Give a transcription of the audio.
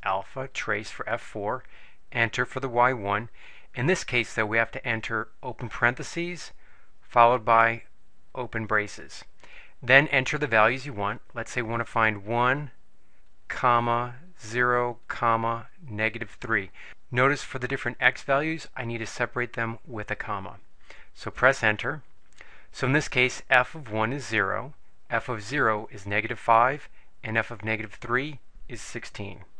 alpha, trace for F4, enter for the Y1. In this case, though, we have to enter open parentheses followed by open braces. Then enter the values you want. Let's say we want to find 1, 0, -3. Notice for the different x values, I need to separate them with a comma. So press enter. So in this case, f of 1 is 0, f of 0 is -5, and f of -3 is 16.